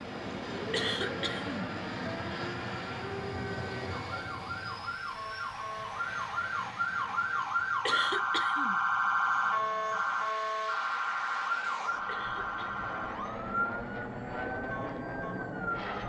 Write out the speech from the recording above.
(no speech)